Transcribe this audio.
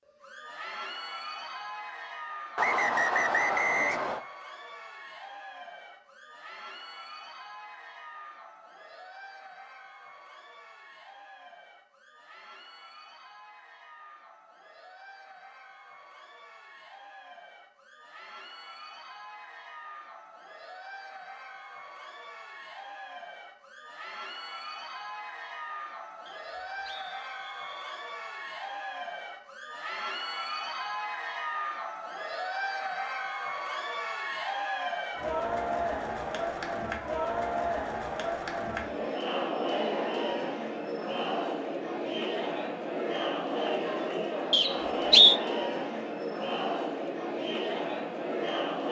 (no speech)